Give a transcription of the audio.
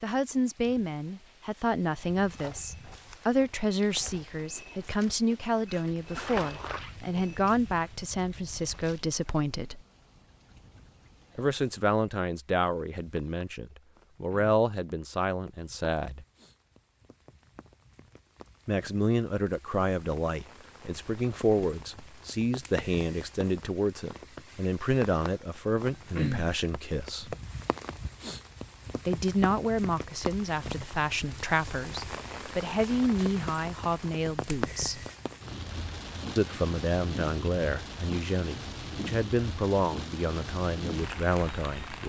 The Hudson's Bay men had thought nothing of this. Other treasure seekers had come to New Caledonia before and had gone back to San Francisco disappointed. Ever since Valentine's dowry had been mentioned, Morrel had been silent and sad. Maximilian uttered a cry of delight, and springing forwards, seized the hand extended towards him, and imprinted on it a fervent and impassioned kiss. They did not wear moccasins after the fashion of trappers, but heavy knee-high hobnailed boots. It from Madame Danglars and Eugénie, which had been prolonged beyond the time at which Valentine